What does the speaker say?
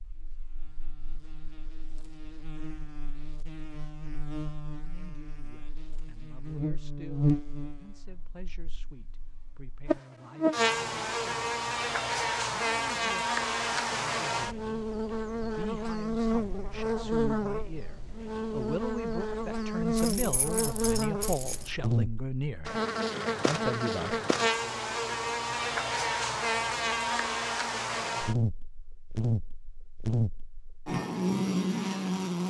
And lovelier still, pensive pleasures sweet, prepare life. Shall soothe my ear. A willowy brook that turns a mill of many a fall shall linger near.